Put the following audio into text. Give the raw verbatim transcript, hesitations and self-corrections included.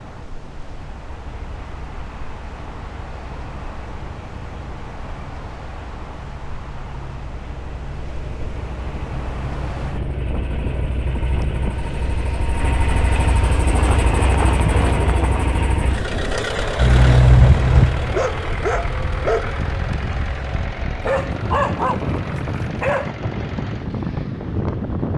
(no speech)